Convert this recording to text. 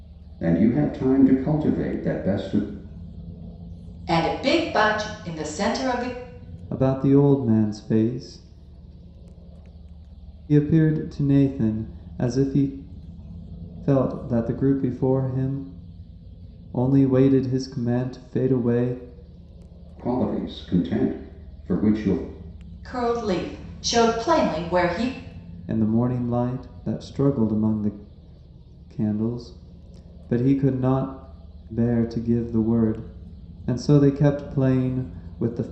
And you have time to cultivate that best of... And a big bunch in the center of the... About the old man's face. He appeared to Nathan as if he felt that the group before him only waited his command to fade away. Qualities, content, for which you'll... Curled leaf showed plainly where he... And the morning light that struggled among the candles, but he could not bear to give the word, and so they kept playing with the